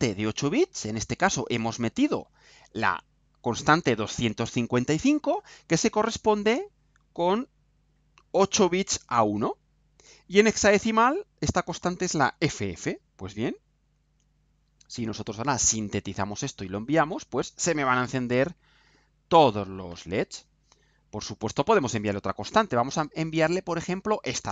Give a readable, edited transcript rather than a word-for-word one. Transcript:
constante de 8 bits, en este caso hemos metido la constante 255, que se corresponde con 8 bits a 1. Y en hexadecimal, esta constante es la FF. Pues bien, si nosotros ahora sintetizamos esto y lo enviamos, pues se me van a encender todos los LEDs. Por supuesto, podemos enviarle otra constante. Vamos a enviarle, por ejemplo, esta